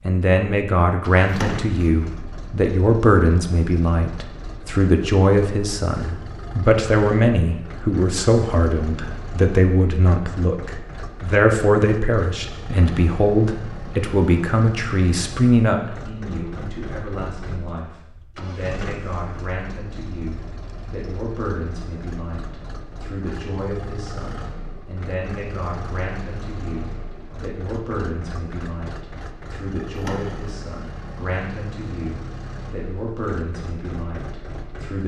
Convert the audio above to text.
And then may God grant unto you that your burdens may be light, through the joy of his Son. But there were many who were so hardened that they would not look. Therefore they perished. And behold, it will become a tree springing up in you unto everlasting life. And then may God grant unto you that your burdens may be light, through the joy of his Son. And then may God grant unto you that your burdens may be light, through the joy of his Son. Grant unto you that your burdens may be light, through the